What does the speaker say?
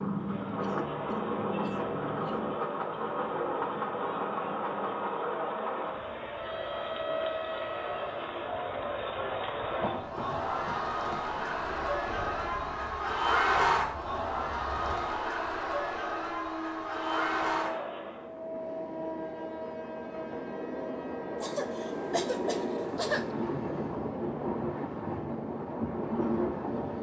(no speech)